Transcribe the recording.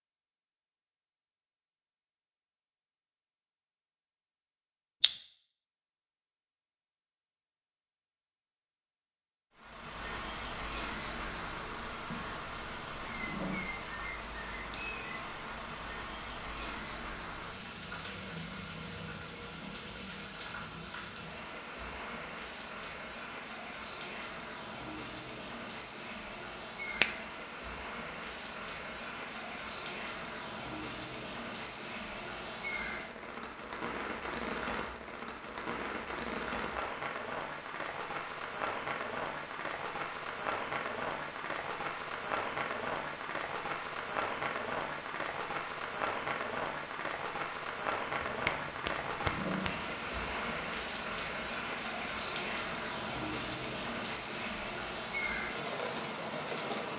(no speech)